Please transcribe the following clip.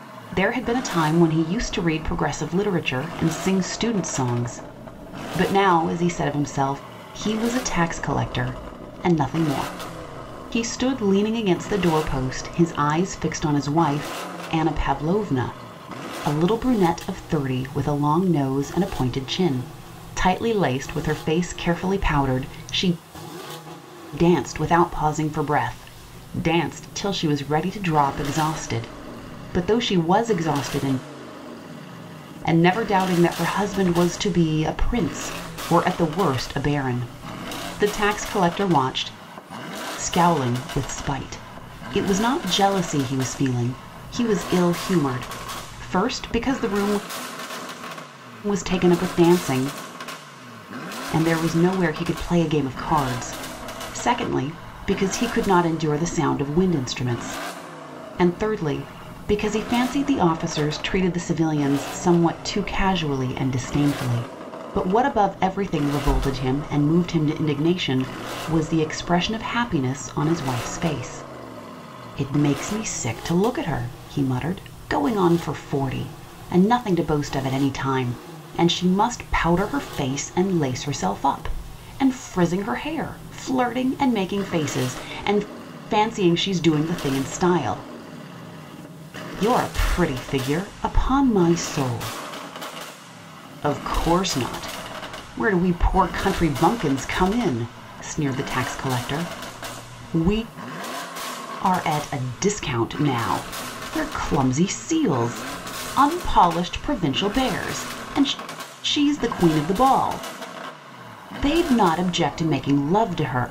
There had been a time when he used to read progressive literature and sing student songs. But now, as he said of himself, he was a tax collector and nothing more. He stood leaning against the doorpost, his eyes fixed on his wife, Anna Pavlovna, a little brunette of 30 with a long nose and a pointed chin. Tightly laced, with her face carefully powdered, she danced without pausing for breath, danced till she was ready to drop exhausted. But though she was exhausted and never doubting that her husband was to be a prince, or at the worst a baron, the tax collector watched, scowling with spite. It was not jealousy he was feeling. He was ill-humored. First, because the room was taken up with dancing, and there was nowhere he could play a game of cards. Secondly, because he could not endure the sound of wind instruments. And thirdly, because he fancied the officers treated the civilians somewhat too casually and disdainfully. But what above everything revolted him and moved him to indignation was the expression of happiness on his wife's face. "It makes me sick to look at her," he muttered. "Going on for 40, and nothing to boast of at any time, and she must powder her face and lace herself up, and frizzing her hair, flirting and making faces, and fancying she's doing the thing in style. You're a pretty figure, upon my soul." "Of course not. Where do we poor country bumpkins come in?" sneered the tax collector. "We are at a discount now. We're clumsy seals, unpolished provincial bears, and she's the queen of the ball. They'd not object to making love to her